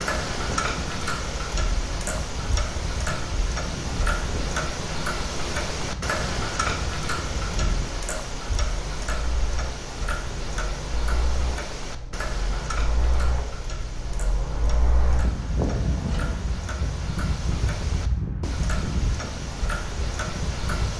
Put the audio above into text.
(no speech)